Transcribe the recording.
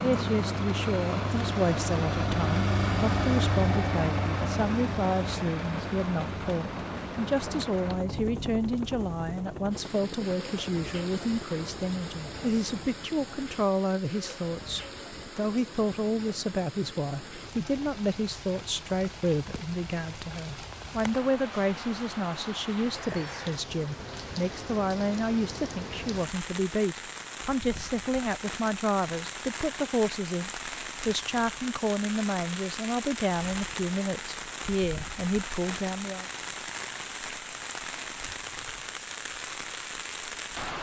Yes, yes, to be sure. Things waste a lot of time. Doctor responded vaguely, but some revived souvenirs he had not caught. And just as always, he returned in July and at once fell to work as usual with increased energy. With his habitual control over his thoughts, though he thought all this about his wife, he did not let his thoughts stray further in regard to her. "Wonder whether Gracey's as nice as she used to be," says Jim. "Next to Aileen I used to think she wasn't to be beat. I'm just settling up with my drivers. But put the horses in. There's chaff and corn in the mangers, and I'll be down in a few minutes." Yeah, and he'd pulled down the